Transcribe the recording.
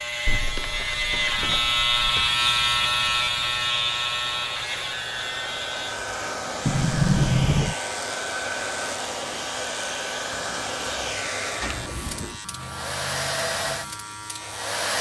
(no speech)